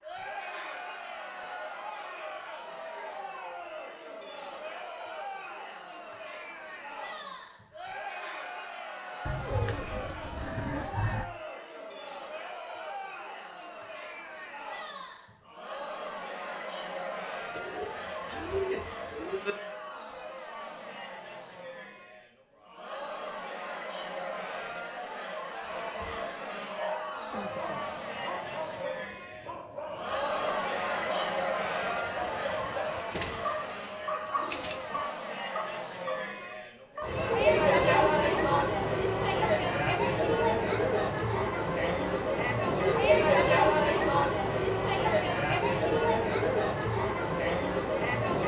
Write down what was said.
(no speech)